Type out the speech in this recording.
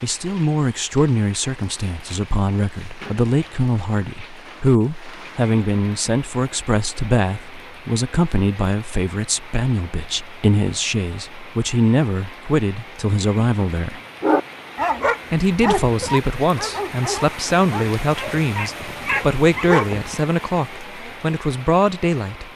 A still more extraordinary circumstance is upon record of the late Colonel Hardy, who, having been sent for express to Bath, was accompanied by a favorite spaniel bitch in his chaise, which he never quitted till his arrival there. And he did fall asleep at once, and slept soundly without dreams, but waked early at 7 o'clock, when it was broad daylight,